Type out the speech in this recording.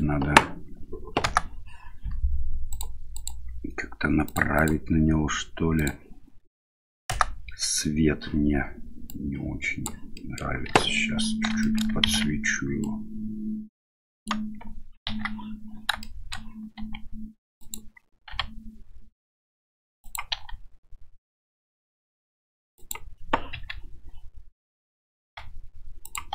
Надо как-то направить на него, что ли. Свет мне не очень нравится. Сейчас чуть-чуть подсвечу его.